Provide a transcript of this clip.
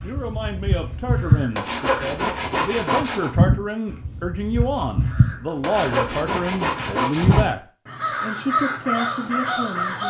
You remind me of Tartarin, she said. The adventurer Tartarin urging you on. The lawyer Tartarin holding you back. And she took care to be a pony.